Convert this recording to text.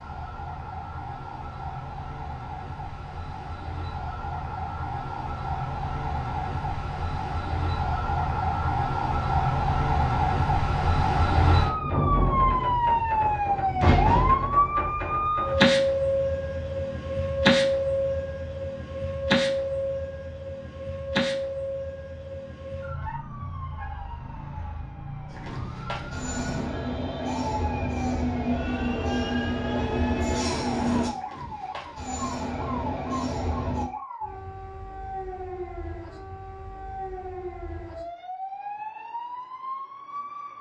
(no speech)